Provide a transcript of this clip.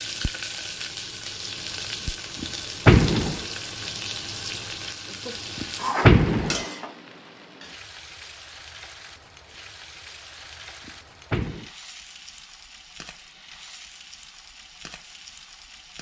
(no speech)